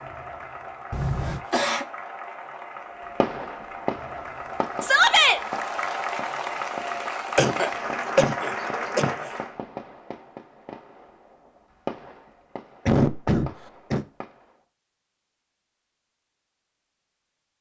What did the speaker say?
Stop it!